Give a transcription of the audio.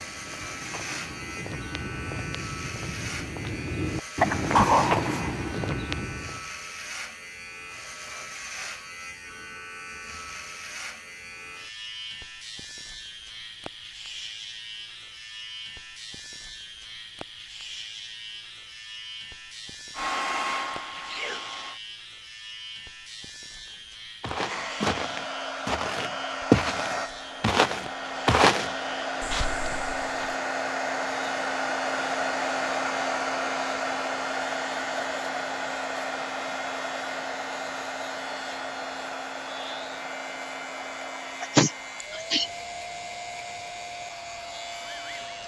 (no speech)